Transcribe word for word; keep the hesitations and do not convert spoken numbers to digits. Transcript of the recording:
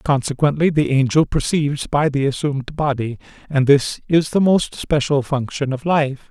Consequently, the angel perceives by the assumed body, and this is the most special function of life.